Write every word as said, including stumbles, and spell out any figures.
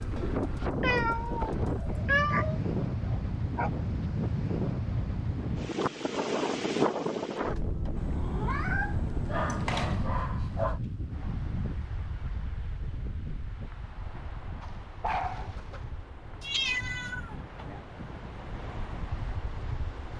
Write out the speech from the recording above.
(no speech)